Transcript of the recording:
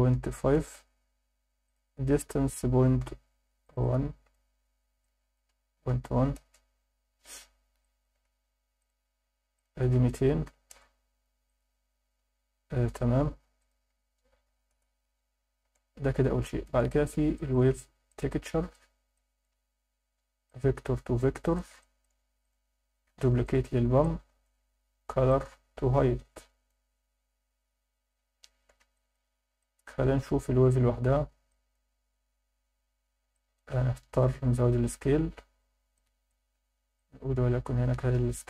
0.5 distance 0.1 ادي 200 تمام. ده كده اول شيء. بعد كده في الويف تكتشر فيكتور تو فيكتور دوبليكيت للبام color to height. خلينا نشوف الويف لوحدها. هنضطر نزود السكيل، نقول وليكن هنا كده السكيل